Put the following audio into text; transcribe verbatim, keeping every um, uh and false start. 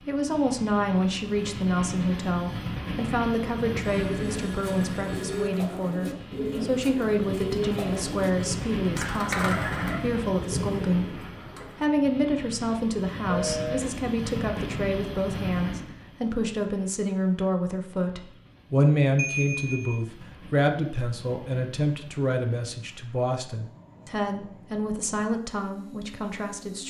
It was almost nine when she reached the Nelson Hotel and found the covered tray with Mister Berwin's breakfast waiting for her, so she hurried with it to Geneva Square as speedily as possible, fearful of scolding. Having admitted herself into the house, Missus Kebby took up the tray with both hands and pushed open the sitting-room door with her foot. One man came to the booth, grabbed a pencil, and attempted to write a message to Boston. Ted, and with a silent tongue, which contrasted strongly